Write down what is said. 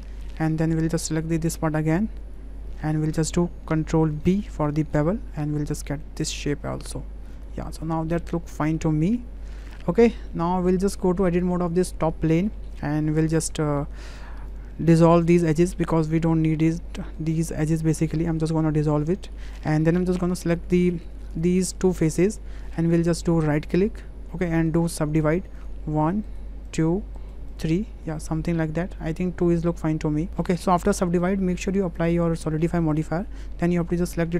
and then we'll just select this part again, and we'll just do Ctrl B for the bevel, and we'll just get this shape also. Yeah, so now that look fine to me. Okay, now we'll just go to edit mode of this top plane, and we'll just dissolve these edges because we don't need these edges. Basically I'm just gonna dissolve it, and then I'm just gonna select these two faces, and we'll just do right click, okay, and do subdivide 1 2 3, yeah, something like that. I think 2 is look fine to me. Okay, so after subdivide, make sure you apply your solidify modifier, then you have to just select it